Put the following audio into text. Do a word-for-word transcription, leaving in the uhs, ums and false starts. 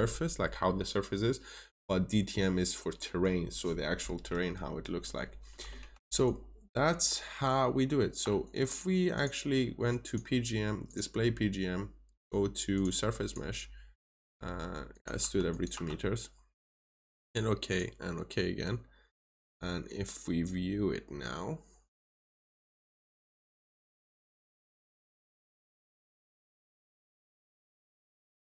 surface, like how the surface is, but D T M is for terrain, so the actual terrain, how it looks like. So that's how we do it. So if we actually went to P G M, display P G M, go to surface mesh, uh, I stood every two meters, and okay, and okay again. And if we view it now,